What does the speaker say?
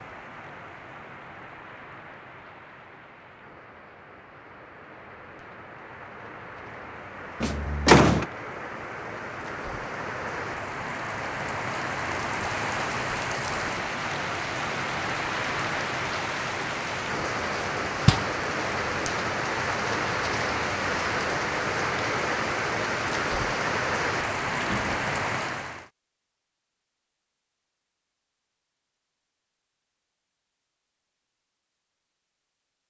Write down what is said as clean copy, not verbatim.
(no speech)